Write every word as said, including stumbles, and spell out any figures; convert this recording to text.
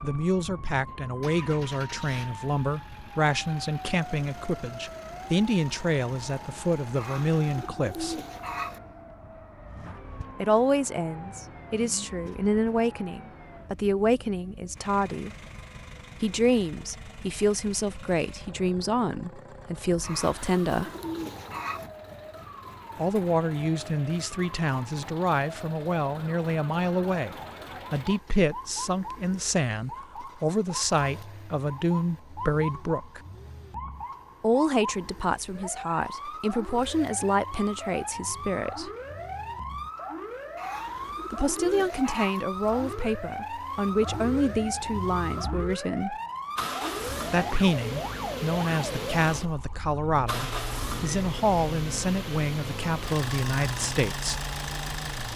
The mules are packed and away goes our train of lumber, rations, and camping equipage. The Indian Trail is at the foot of the Vermilion Cliffs. It always ends, it is true, in an awakening, but the awakening is tardy. He dreams, he feels himself great, he dreams on, and feels himself tender. All the water used in these three towns is derived from a well nearly a mile away, a deep pit sunk in the sand over the site of a dune-buried brook. All hatred departs from his heart, in proportion as light penetrates his spirit. The postilion contained a roll of paper on which only these two lines were written. That painting, known as the Chasm of the Colorado, is in a hall in the Senate wing of the Capitol of the United States.